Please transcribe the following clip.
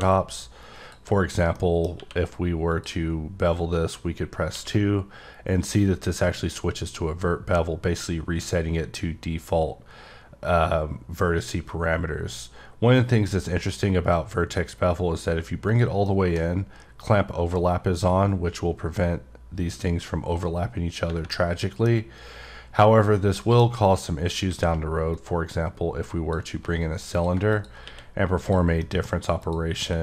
ops. For example, if we were to bevel this, we could press 2 and see that this actually switches to a vert bevel, basically resetting it to default vertice parameters. One of the things that's interesting about vertex bevel is that if you bring it all the way in, clamp overlap is on, which will prevent these things from overlapping each other tragically. However, this will cause some issues down the road. For example, if we were to bring in a cylinder and perform a difference operation